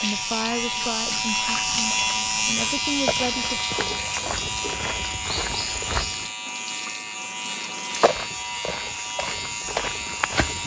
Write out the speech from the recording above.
and the fire was bright and crackling, and everything was ready to cook.